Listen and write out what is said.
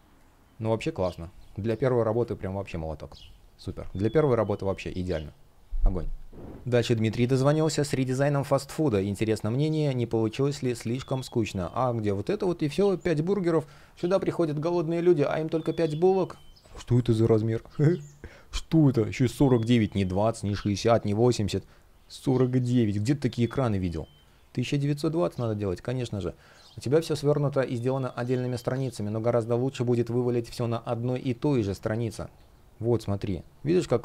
Ну, вообще классно. Для первой работы прям вообще молоток. Супер. Для первой работы вообще идеально. Огонь. Дальше Дмитрий дозвонился с редизайном фастфуда. Интересно мнение, не получилось ли слишком скучно. А где вот это вот и все, 5 бургеров. Сюда приходят голодные люди, а им только 5 булок. Что это за размер? Что это? Еще 49, не 20, не 60, не 80. 49. Где ты такие экраны видел? 1920 надо делать, конечно же. У тебя все свернуто и сделано отдельными страницами, но гораздо лучше будет вывалить все на одной и той же странице. Вот, смотри. Видишь, как